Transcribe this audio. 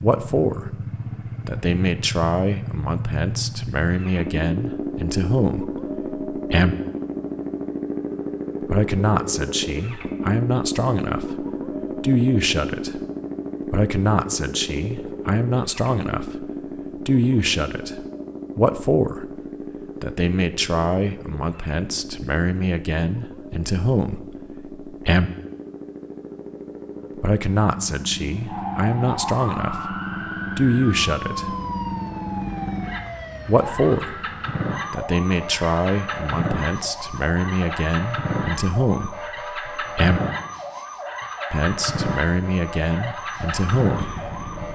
What for? That they may try a month hence to marry me again, and to whom? But I cannot, said she. I am not strong enough. Do you shut it. But I cannot, said she. I am not strong enough. Do you shut it. What for? That they may try a month hence to marry me again, and to whom? But I cannot, said she. I am not strong enough. Do you shut it. What for? That they may try a month hence to marry me again, and to whom? Hence to marry me again, and to whom?